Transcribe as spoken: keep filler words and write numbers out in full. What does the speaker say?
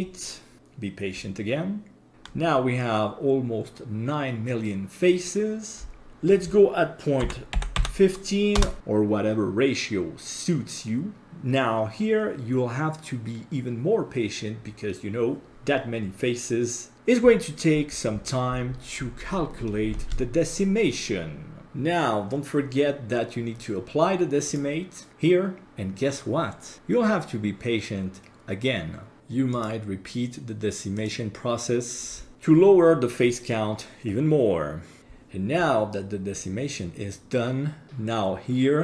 Be patient again. Now we have almost nine million faces. Let's go at point fifteen or whatever ratio suits you. Now here you'll have to be even more patient because you know that many faces is going to take some time to calculate the decimation. Now don't forget that you need to apply the decimate here, and guess what? You'll have to be patient again. You might repeat the decimation process to lower the face count even more. And now that the decimation is done, now here